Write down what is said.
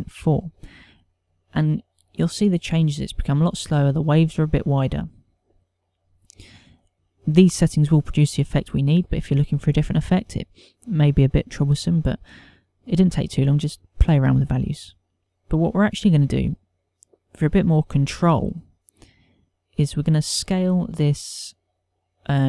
before. And you'll see the changes. It's become a lot slower, the waves are a bit wider. These settings will produce the effect we need, but if you're looking for a different effect, it may be a bit troublesome, but it didn't take too long, just play around with the values. But what we're actually going to do, for a bit more control, is we're going to scale this